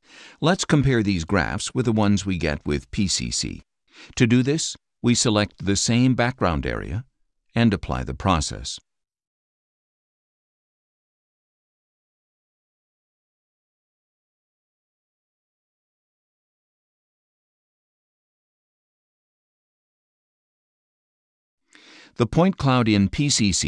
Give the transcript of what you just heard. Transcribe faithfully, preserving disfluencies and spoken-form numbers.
Let's compare these graphs with the ones we get with P C C. To do this, we select the same background area and apply the process. The point cloud in P C C